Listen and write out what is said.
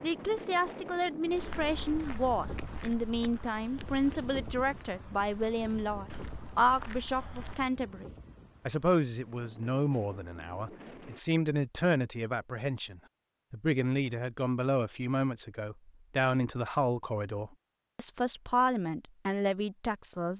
The ecclesiastical administration was, in the meantime, principally directed by William Laud, Archbishop of Canterbury. I suppose it was no more than an hour. It seemed an eternity of apprehension. The brigand leader had gone below a few moments ago, down into the Hull corridor. His first Parliament and levied taxes